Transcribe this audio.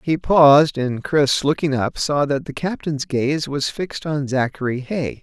He paused, and Chris, looking up, saw that the captain's gaze was fixed on Zachary Hay.